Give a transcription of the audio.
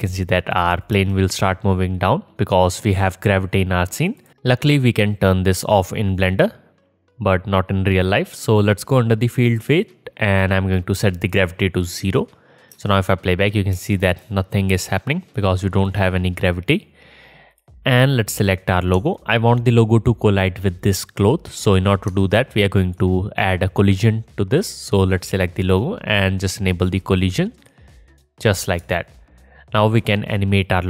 can see that our plane will start moving down because we have gravity in our scene. Luckily we can turn this off in Blender, but not in real life. So let's go under the field weight and I'm going to set the gravity to 0. So now if I play back, you can see that nothing is happening because we don't have any gravity. And let's select our logo. I want the logo to collide with this cloth. So in order to do that, we are going to add a collision to this. So let's select the logo and just enable the collision just like that. Now we can animate our